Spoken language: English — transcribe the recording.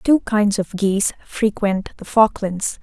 Two kinds of geese frequent the Falklands.